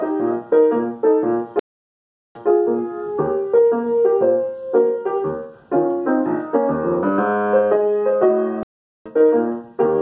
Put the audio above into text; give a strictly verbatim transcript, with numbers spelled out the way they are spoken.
(no speech)